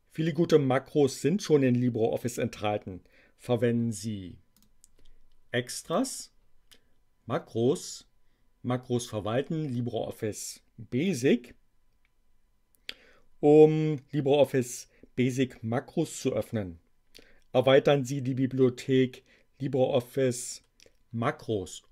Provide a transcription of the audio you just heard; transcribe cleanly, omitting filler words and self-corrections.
Viele gute Makros sind schon in LibreOffice enthalten. Verwenden Sie Extras, Makros, Makros verwalten, LibreOffice Basic. Um LibreOffice Basic Makros zu öffnen, erweitern Sie die Bibliothek LibreOffice Makros